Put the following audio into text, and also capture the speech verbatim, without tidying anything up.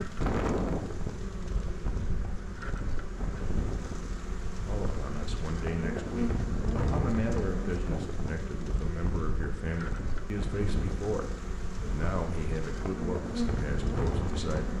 Face before, and now he had a good look as the past goes inside.